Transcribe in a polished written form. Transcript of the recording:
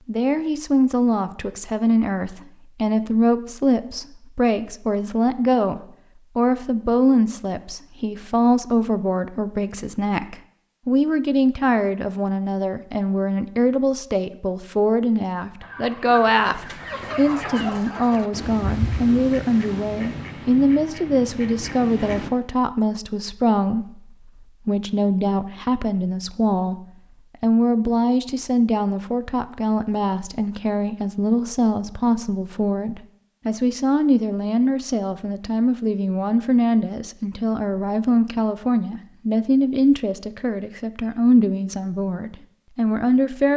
There he swings aloft 'twixt heaven and earth, and if the rope slips, breaks, or is let go, or if the bowline slips, he falls overboard or breaks his neck. We were getting tired of one another, and were in an irritable state, both forward and aft. "Let go aft!" Instantly all was gone, and we were under weigh. In the midst of this we discovered that our fore topmast was sprung, which no doubt happened in the squall, and were obliged to send down the fore top gallant mast, and carry as little sail as possible forward. As we saw neither land nor sail from the time of leaving Juan Fernandez until our arrival in California, nothing of interest occurred except our own doings on board, and were under fair